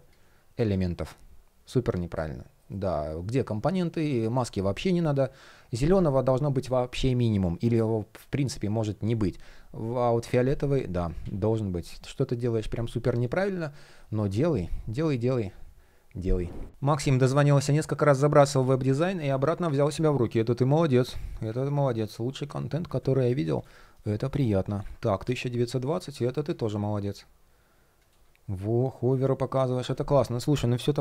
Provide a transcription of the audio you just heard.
элементов. Супер неправильно. Да, где компоненты, маски вообще не надо. Зеленого должно быть вообще минимум, или его в принципе может не быть. А вот фиолетовый, да, должен быть. Что ты делаешь прям супер неправильно, но делай. Максим дозвонился несколько раз, забрасывал веб-дизайн и обратно взял себя в руки. Это ты молодец, Лучший контент, который я видел, это приятно. Так, 1920, это ты тоже молодец. Во, ховеры показываешь, это классно. Слушай, ну все